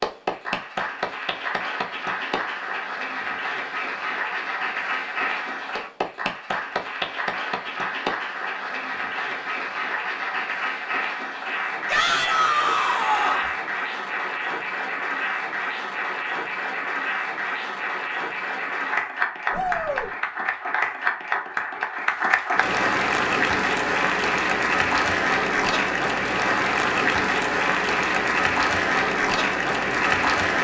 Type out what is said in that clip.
(no speech)